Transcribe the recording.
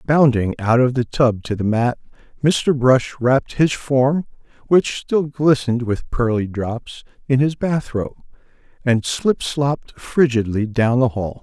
Bounding out of the tub to the mat, Mr. Brush wrapped his form, which still glistened with pearly drops, in his bathrobe, and slip-slopped frigidly down the hall.